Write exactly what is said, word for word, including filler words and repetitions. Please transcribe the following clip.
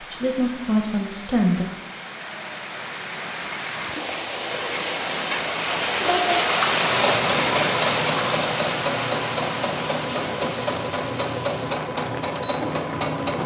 She did not quite understand the